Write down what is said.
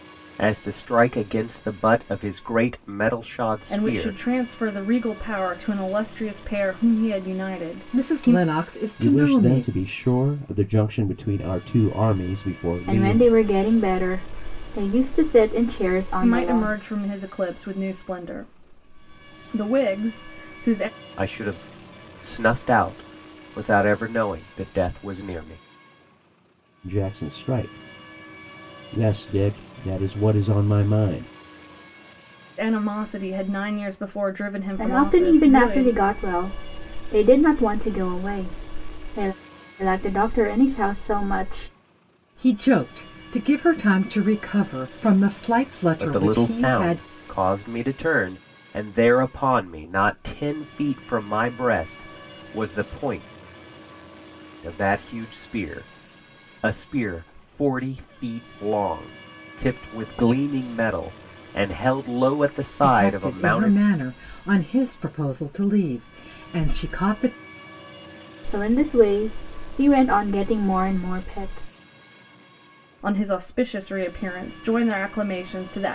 as to strike against the butt of his great metal-shod spear. And which should transfer the regal power to an illustrious pair whom he had united. Mrs. Lennox is to know me. We wish then to be sure of the junction between our two armies before leaving. And when they were getting better, they used to sit in chairs on the lawn. He might emerge from his eclipse with new splendor. The Whigs, whose... I should have snuffed out without ever knowing that death was near me. Jackson's strike. Yes, Dick, that is what is on my mind. Animosity had 9 years before driven him from office. And often even after he got well, they did not want to go away. They liked the doctor in his house so much. He joked to give her time to recover from the slight flutter which he had. But the little sound caused me to turn, and there upon me, not 10 feet from my breast, was the point of that huge spear. A spear 40 feet long, tipped with gleaming metal, and held low at the side of a mounted manner on his proposal to leave, and she caught the... So in this way, he went on getting more and more pets. On his auspicious reappearance, joined their acclamations to the